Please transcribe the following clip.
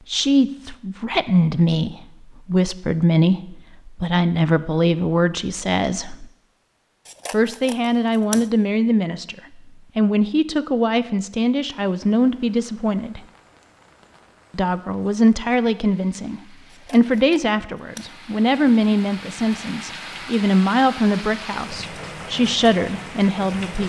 "She threatened me," whispered Minnie, "but I never believe a word she says." First they had it I wanted to marry the minister, and when he took a wife in Standish, I was known to be disappointed. Doggerel was entirely convincing, and for days afterwards, whenever Minnie meant the Simpsons, even a mile from the brick house, she shuddered and held her peace.